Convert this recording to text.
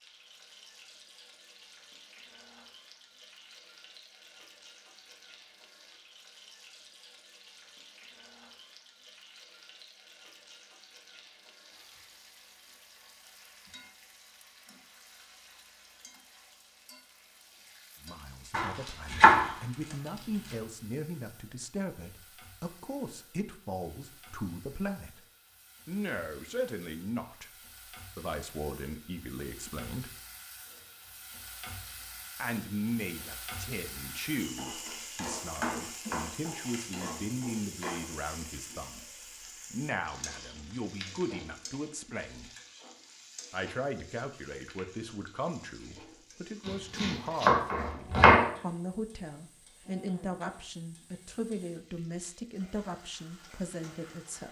Miles never climbs, and with nothing else near enough to disturb it, of course it falls to the planet. No, certainly not, the Vice Warden eagerly explained. And made of tin, too, he snarled, contemptuously bending the blade round his thumb. Now, madam, you'll be good enough to explain. I tried to calculate what this would come to, but it was too hard for me. From the hotel, an interruption, a trivial domestic interruption, presented itself.